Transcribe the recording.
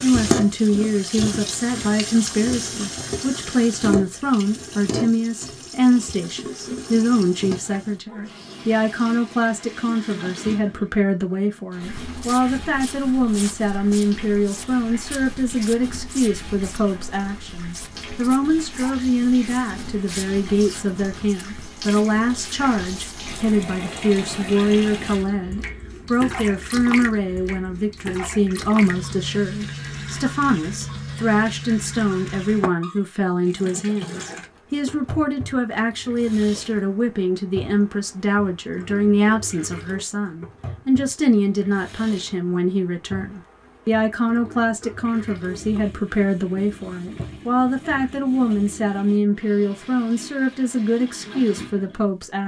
less than 2 years, he was upset by a conspiracy, which placed on the throne Artemius Anastasius, his own chief secretary. The iconoclastic controversy had prepared the way for him, while the fact that a woman sat on the imperial throne served as a good excuse for the Pope's actions. The Romans drove the enemy back to the very gates of their camp, but a last charge, headed by the fierce warrior Khaled, broke their firm array when a victory seemed almost assured. Stephanus thrashed and stoned everyone who fell into his hands. He is reported to have actually administered a whipping to the Empress Dowager during the absence of her son, and Justinian did not punish him when he returned. The iconoclastic controversy had prepared the way for it, while the fact that a woman sat on the imperial throne served as a good excuse for the Pope's action.